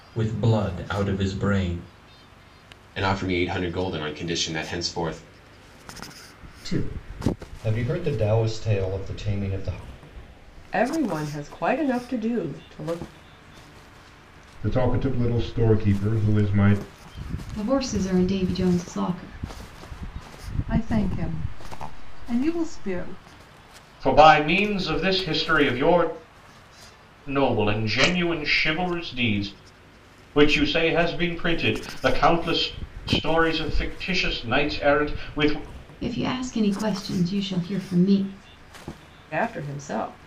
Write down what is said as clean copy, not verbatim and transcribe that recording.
with blood out of his brain. And offer me 800 golden on condition that henceforth... 2. Have you heard the Taoist tale of the taming of the... Everyone has quite enough to do to look... The talkative little storekeeper who is my... The horses are in Davy Jones's locker. I thank him. And you will spare... For by means of this history of your noble and genuine chivalrous deeds, which you say has been printed, the countless stories of fictitious knights errant with... If you ask any questions, you shall hear from me. After himself.